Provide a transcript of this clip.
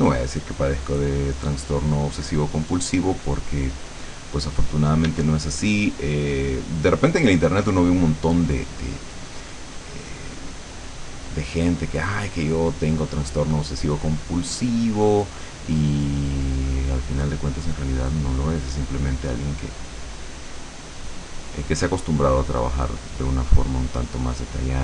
No voy a decir que padezco de trastorno obsesivo compulsivo porque pues afortunadamente no es así. De repente en el internet uno ve un montón de gente que yo tengo trastorno obsesivo compulsivo, y al final de cuentas en realidad no lo es simplemente alguien que se ha acostumbrado a trabajar de una forma un tanto más detallada.